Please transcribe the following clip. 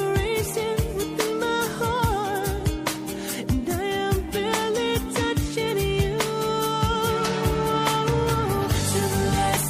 (no speech)